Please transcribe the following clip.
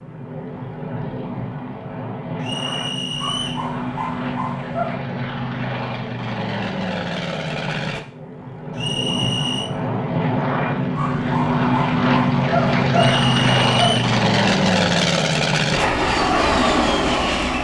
(no speech)